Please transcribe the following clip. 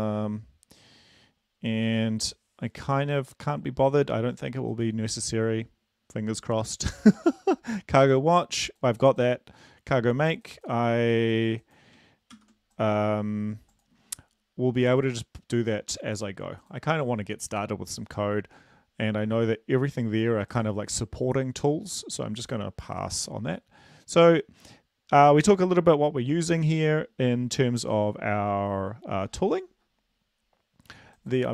And I kind of can't be bothered. I don't think it will be necessary. Fingers crossed. Cargo watch, I've got that. Cargo make, I will be able to just do that as I go. I kind of want to get started with some code, and I know that everything there are kind of like supporting tools, so I'm just going to pass on that. So we talk a little bit what we're using here in terms of our tooling.